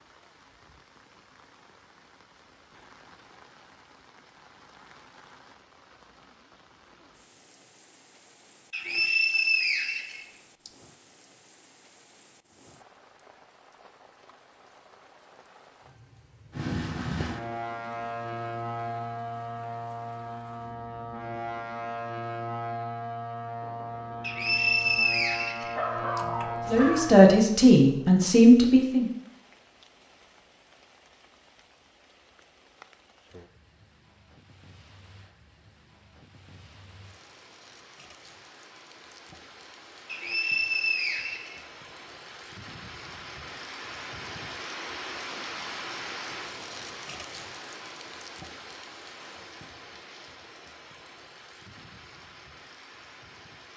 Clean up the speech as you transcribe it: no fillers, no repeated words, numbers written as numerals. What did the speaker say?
Slowly stirred his tea, and seemed to be thinking.